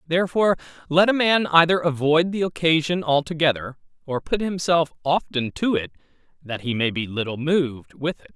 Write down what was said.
Therefore, let a man either avoid the occasion altogether, or put himself often to it, that he may be little moved with it.